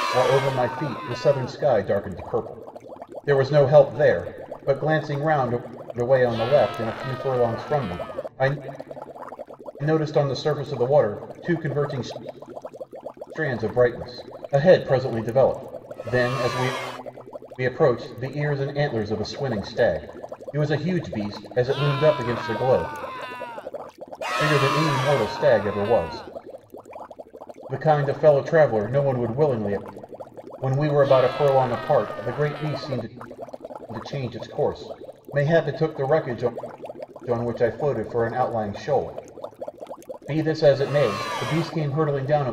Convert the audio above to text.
while over my feet the southern sky darkened to purple. There was no help there, but glancing round the way on the left and a few furlongs from me, I noticed on the surface of the water 2 converging strands of brightness. A head presently developed. Then, as we approached, the ears and antlers of a swinning stag. It was a huge beast as it loomed up against the glow, bigger than any mortal stag ever was. The kind of fellow traveler no one would willingly. When we were about a furlong apart, the great beast seemed to change its course. Mayhap it took the wreckage on which I floated for an outlying shoal. Be this as it may, the beast came hurtling down